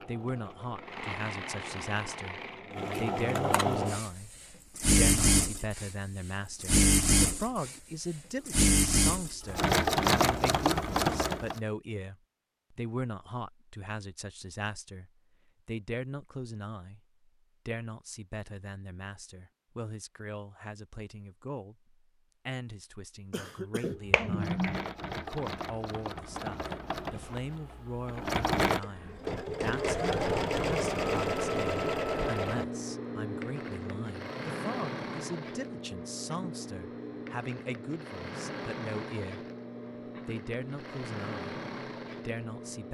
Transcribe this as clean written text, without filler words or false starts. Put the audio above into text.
They were not hot to hazard such disaster. They dared not close an eye, dared not see better than their master. The frog is a diligent songster, having big ears, but no ear. They were not hot to hazard such disaster. They dared not close an eye, dare not see better than their master. Well, his grill has a plating of gold, and his twistings are greatly admired. The court all wore the stuff, the flame of royal iron. That's the best of its day, unless I'm greatly lying. The frog is a diligent songster, having a good voice but no ear. They dared not close an eye, dare not see better